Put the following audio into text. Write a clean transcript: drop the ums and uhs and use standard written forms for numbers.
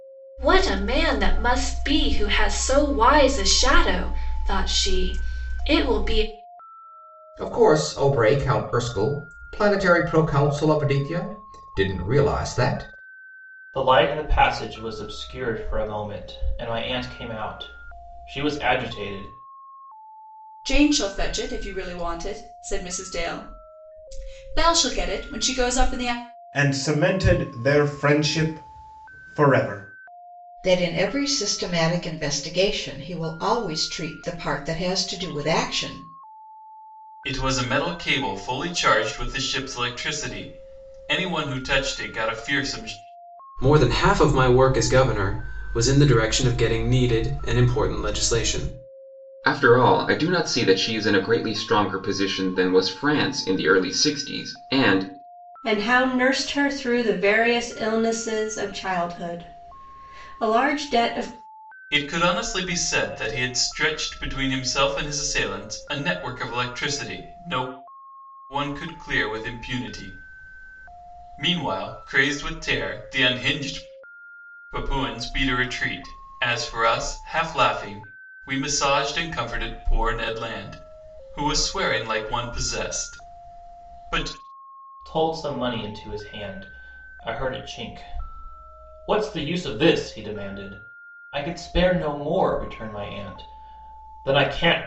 "What a man that must be who has so wise a shadow!" thought she. "It will be..." Of course, Obray, Count Erskyll, planetary proconsul of Aditya, didn't realize that. The light in the passage was obscured for a moment, and my aunt came out. She was agitated. "Jane shall fetch it, if you really want it," said Mrs. Dale. "Belle shall get it when she goes up in the and cemented their friendship forever. That in every systematic investigation he will always treat the part that has to do with action. It was a metal cable fully charged with the ship's electricity. Anyone who touched it got a fearsome More than half of my work as governor was in the direction of getting needed and important legislation. After all, I do not see that she is in a greatly stronger position than was France in the early 60s, and how nursed her through the various illnesses of childhood. A large debt of... It could honestly be said that he had stretched between himself and his assailants a network of electricity no one could clear with impunity. Meanwhile, crazed with terror, the unhinged Papuans beat a retreat. As for us, half laughing, we massaged and comforted poor Ned Land, who was swearing like one possessed. But told some money into his hand. I heard it chink. "What's the use of this?" he demanded. "I could spare no more," returned my aunt. "Then I can't